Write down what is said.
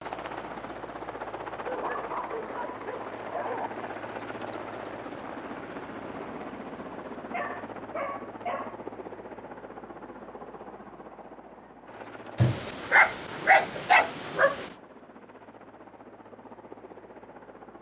(no speech)